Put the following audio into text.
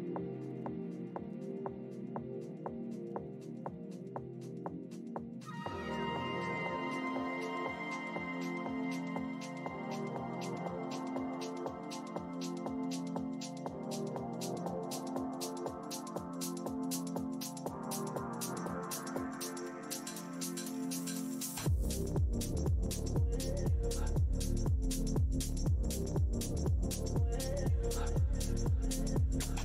(no speech)